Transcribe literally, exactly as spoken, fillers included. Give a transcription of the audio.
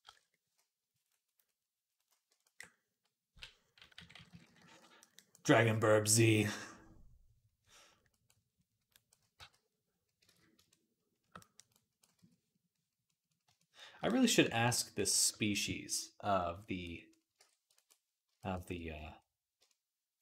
Dragonburb Z. I really should ask this species of the of the uh,